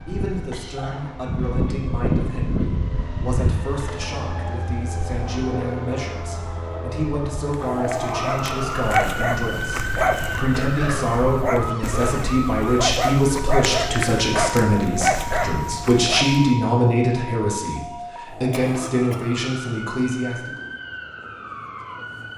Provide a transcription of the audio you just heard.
Even the stern, unrelenting mind of Henry was at first shocked at these sanguinary measures, and he went so far as to change his garb and dress, pretending sorrow for the necessity by which he was pushed to such extremities, which she denominated heresy, against innovations in ecclesiastical